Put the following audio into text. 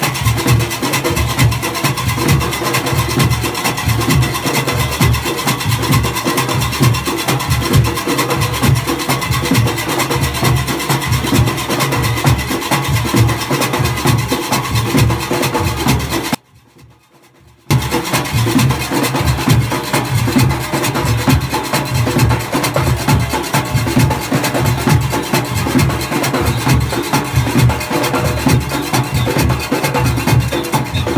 (no speech)